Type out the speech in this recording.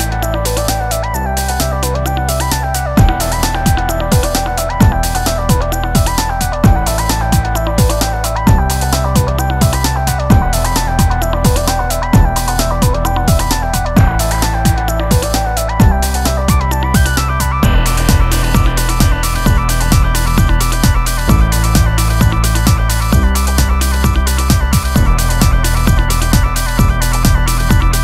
(no speech)